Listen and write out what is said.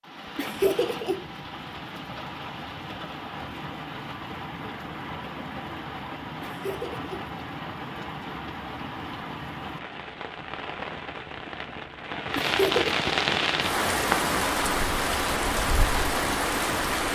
(no speech)